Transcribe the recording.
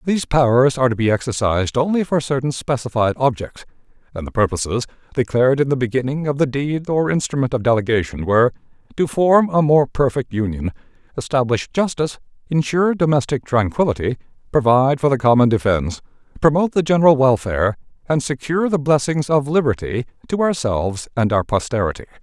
These powers are to be exercised only for certain specified objects, and the purposes declared in the beginning of the deed or instrument of delegation were to form a more perfect union, establish justice, ensure domestic tranquillity, provide for the common defense, promote the general welfare, and secure the blessings of liberty to ourselves and our posterity.